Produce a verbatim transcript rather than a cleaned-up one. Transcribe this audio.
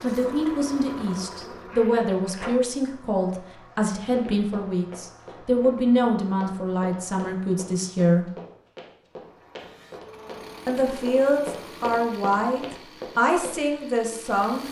When the wind was in the east, the weather was piercing cold as it had been for weeks. There would be no demand for light summer goods this year. And the fields are white. I sing this song